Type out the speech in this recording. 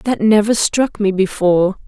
That never struck me before.